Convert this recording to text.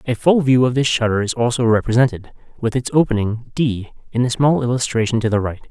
A full view of this shutter is also represented, with its opening, D, in the small illustration to the right.